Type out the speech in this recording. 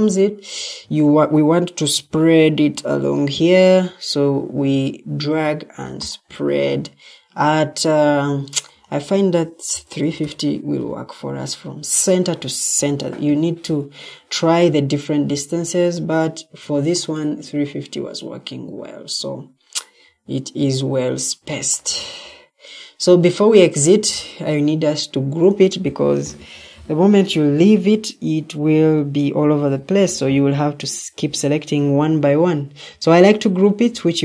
we want to spread it along here, so we drag and spread at I find that 350 will work for us from center to center. You need to try the different distances, but for this one 350 was working well, so it is well spaced. So before we exit, I need us to group it, because the moment you leave it, it will be all over the place. So you will have to keep selecting one by one. So I like to group it, which